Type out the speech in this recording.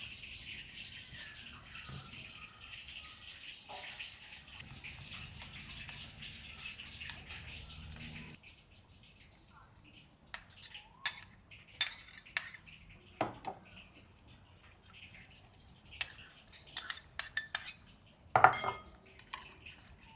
(no speech)